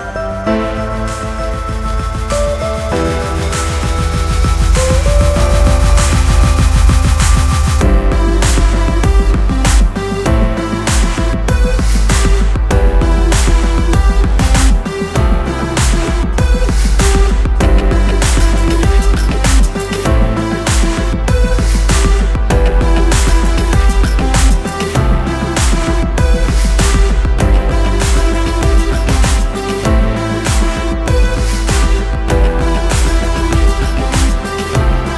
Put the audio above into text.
(no speech)